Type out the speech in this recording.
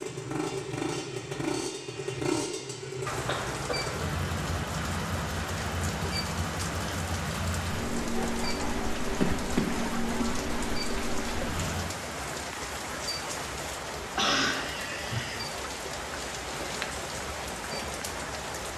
(no speech)